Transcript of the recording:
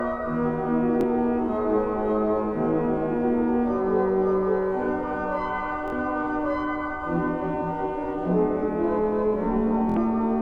(no speech)